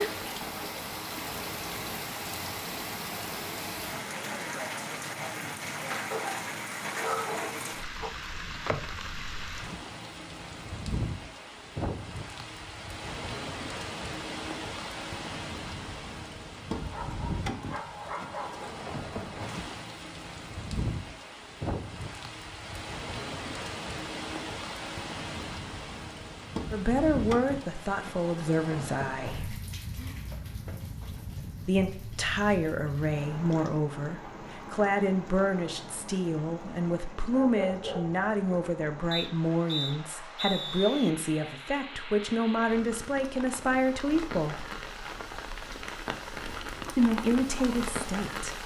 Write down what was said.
For better word, the thoughtful observer's eye. The entire array, moreover, clad in burnished steel and with plumage nodding over their bright morions, had a brilliancy of effect which no modern display can aspire to equal. In an irritated state,